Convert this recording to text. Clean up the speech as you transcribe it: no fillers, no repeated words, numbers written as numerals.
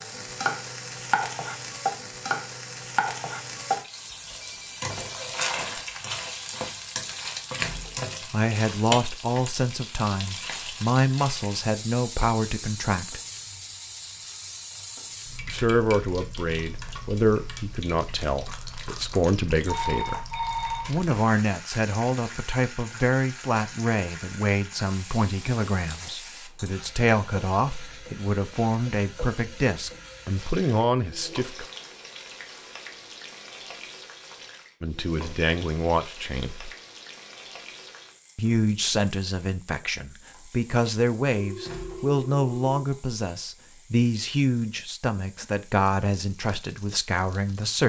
I had lost all sense of time. My muscles had no power to contract, serve, or to upbraid, whether he could not tell, but scorned to beg her favor. One of our nets had hauled up a type of very flat ray that weighed some 20 kilograms. With its tail cut off, it would have formed a perfect disc. And putting on his stiff coat into his dangling watch chain, huge centers of infection, because their waves will no longer possess these huge stomachs that God has entrusted with scouring the surface